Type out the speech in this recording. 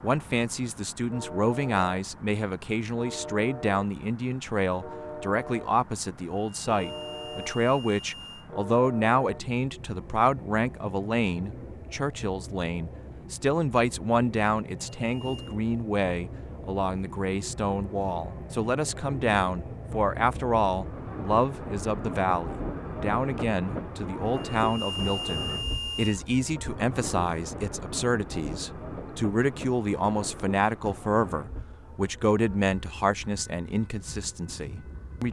One fancies the students' roving eyes may have occasionally strayed down the Indian Trail directly opposite the old site, a trail which, although now attained to the proud rank of a lane, Churchill's Lane, still invites one down its tangled green way along the gray stone wall. So let us come down, for after all, love is of the valley, down again to the old town of Milton. It is easy to emphasize its absurdities, to ridicule the almost fanatical fervor which goaded men to harshness and inconsistency.